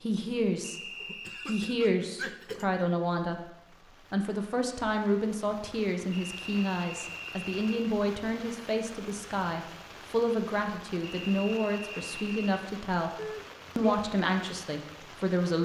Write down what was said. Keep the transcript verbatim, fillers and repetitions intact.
He hears, he hears, cried Onawanda. And for the first time Reuben saw tears in his keen eyes as the Indian boy turned his face to the sky, full of a gratitude that no words were sweet enough to tell. He watched him anxiously, for there was a